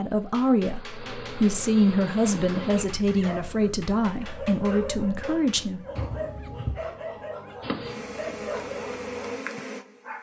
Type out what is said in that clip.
of Arya, who, seeing her husband hesitating and afraid to die, in order to encourage him,